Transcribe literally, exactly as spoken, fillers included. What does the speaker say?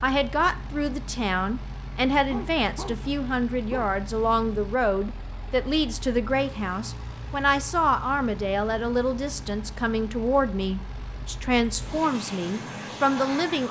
I had got through the town, and had advanced a few hundred yards along the road that leads to the great house, when I saw Armadale at a little distance, coming toward me, which transforms me from the living